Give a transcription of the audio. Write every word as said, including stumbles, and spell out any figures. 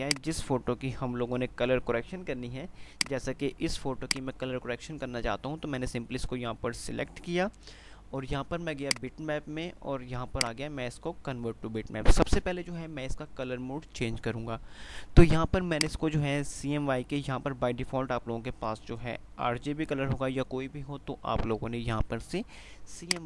जिस फ़ोटो की हम लोगों ने कलर करेक्शन करनी है, जैसा कि इस फ़ोटो की मैं कलर करेक्शन करना चाहता हूं, तो मैंने सिंपली इसको यहां पर सिलेक्ट किया और यहाँ पर मैं गया बिटमैप में और यहाँ पर आ गया मैं इसको कन्वर्ट टू बिटमैप। सबसे पहले जो है मैं इसका कलर मोड चेंज करूँगा। तो यहाँ पर मैंने इसको जो है सी एम वाई के यहाँ पर बाय डिफ़ॉल्ट आप लोगों के पास जो है आर जी बी कलर होगा या कोई भी हो, तो आप लोगों ने यहाँ पर से सी एम